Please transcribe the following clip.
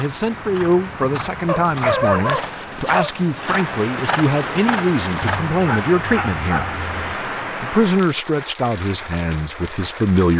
I have sent for you for the second time this morning to ask you frankly if you have any reason to complain of your treatment here. The prisoner stretched out his hands with his familiar